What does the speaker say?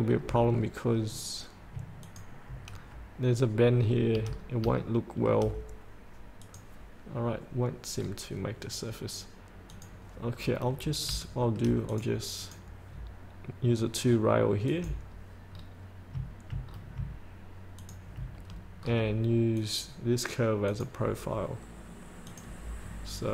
be a problem because there's a bend here. It won't look well. Alright, won't seem to make the surface. Okay, I'll just use a 2 rail here and use this curve as a profile. So